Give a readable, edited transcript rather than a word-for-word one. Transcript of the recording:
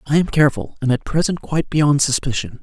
I am careful and at present quite beyond suspicion.